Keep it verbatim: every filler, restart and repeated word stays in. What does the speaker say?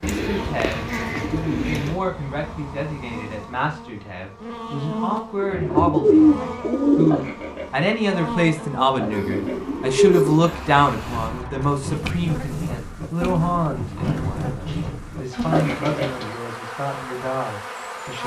Master Tev, being more correctly designated as Master Tev, was an awkward hobbledehoy who, at any other place than Abednugger, I should have looked down upon with the most supreme contempt. Little Hans, this fine cousin of yours was gotten to die.